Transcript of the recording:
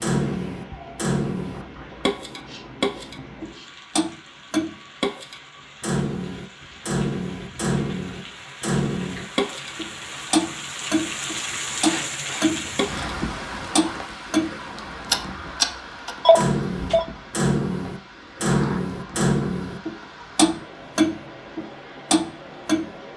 (no speech)